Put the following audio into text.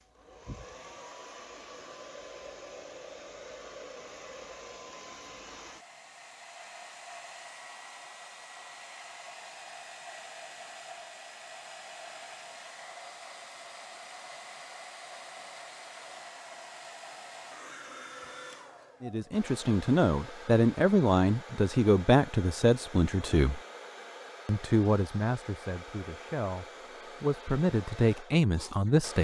It is interesting to note that in every line does he go back to the said splinter 2. To what his master said through the shell was permitted to take Amos on this stage.